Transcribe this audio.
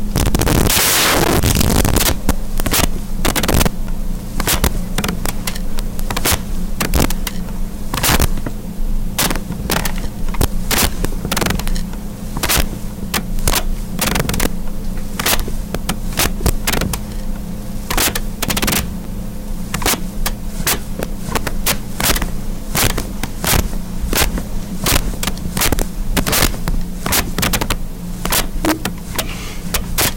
(no speech)